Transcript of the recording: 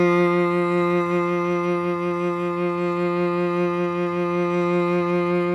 (no speech)